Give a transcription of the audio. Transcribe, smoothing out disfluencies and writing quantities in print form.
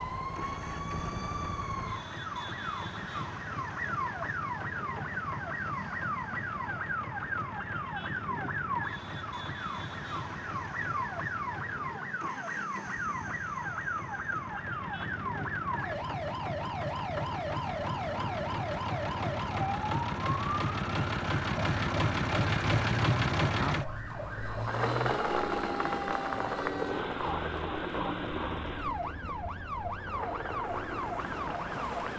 (no speech)